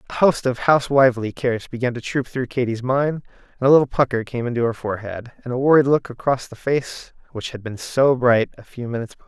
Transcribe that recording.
A host of housewifely cares began to troop through Katie's mind, and a little pucker came into her forehead, and a worried look across the face which had been so bright a few minutes